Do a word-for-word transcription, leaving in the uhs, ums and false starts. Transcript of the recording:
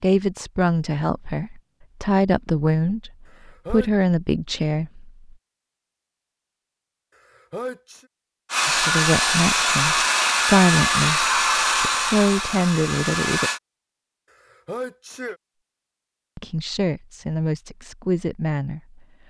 David sprung to help her, tied up the wound, put her in the big chair. To the wet napkin, silently, but so tenderly that it was making shirts in the most exquisite manner,